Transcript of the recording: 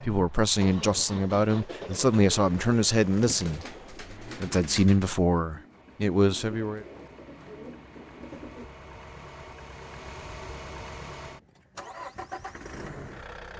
People were pressing and jostling about him, and suddenly I saw him turn his head and listen. As I'd seen him before. It was February.